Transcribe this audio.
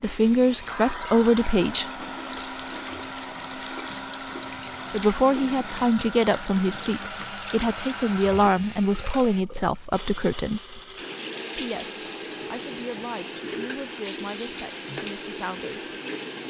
The fingers crept over the page, but before he had time to get up from his seat it had taken the alarm and was pulling itself up the curtains. P.S. I should be obliged if you would give my respects to Mr. Saunders.